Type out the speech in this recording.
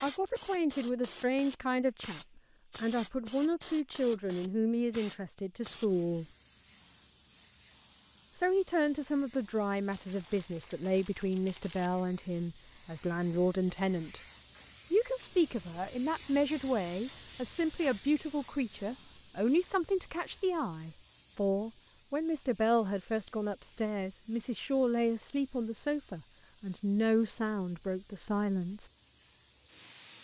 I got acquainted with a strange kind of chap, and I put 1 or 2 children in whom he is interested to school. So he turned to some of the dry matters of business that lay between Mr. Bell and him as landlord and tenant. You can speak of her in that measured way as simply a beautiful creature, only something to catch the eye. For when Mr. Bell had first gone upstairs, Mrs. Shaw lay asleep on the sofa, and no sound broke the silence.